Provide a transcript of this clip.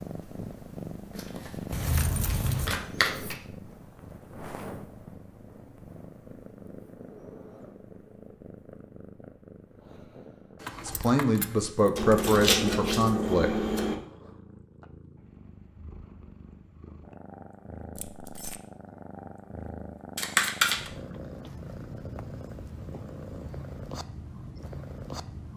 It's plainly bespoke preparation for conflict.